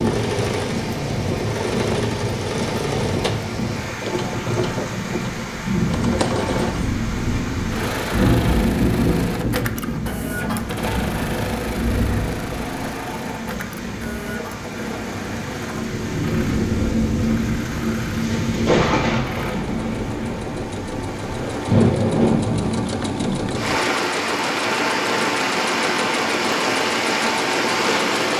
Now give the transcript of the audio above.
(no speech)